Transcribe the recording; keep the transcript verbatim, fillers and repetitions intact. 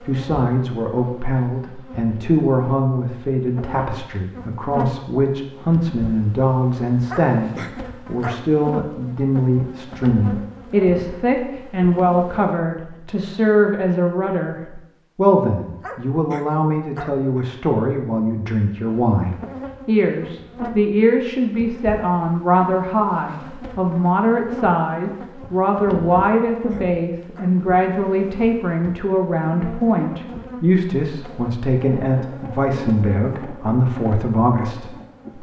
Two sides were oak-paneled, and two were hung with faded tapestry, across which huntsmen and dogs and stags were still dimly streaming. It is thick and well covered, to serve as a rudder. Well then, you will allow me to tell you a story while you drink your wine. Ears. The ears should be set on rather high, of moderate size, rather wide at the base, and gradually tapering to a round point. Eustace was taken at Weissenberg on the fourth of August.